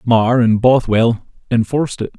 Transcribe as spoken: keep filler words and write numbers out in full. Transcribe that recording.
Marr and Bothwell enforced it.